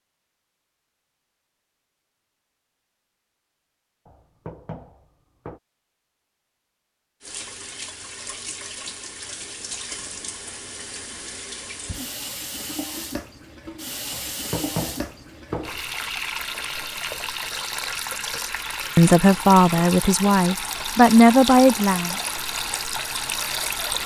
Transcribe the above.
Of her father with his wife, but never by a glance.